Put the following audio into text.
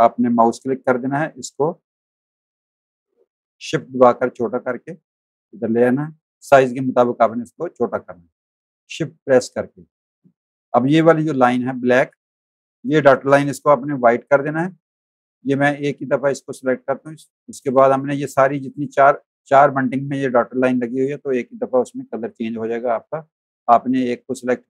आपने mouse click कर देना है, इसको शिफ्ट दबाकर छोटा करके इधर ले आना है। साइज के मुताबिक आपने इसको छोटा करना है, शिफ्ट प्रेस करके। अब ये वाली जो लाइन है ब्लैक, ये डॉट लाइन, इसको आपने वाइट कर देना है। ये मैं एक ही दफ़ा इसको सिलेक्ट करता हूँ। उसके बाद हमने ये सारी जितनी चार बंटिंग में ये डॉट लाइन लगी हुई है, तो एक ही दफ़ा उसमें कलर चेंज हो जाएगा आपका। आपने एक को सिलेक्ट